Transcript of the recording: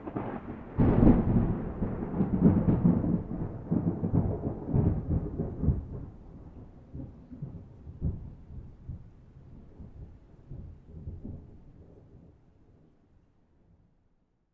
(no speech)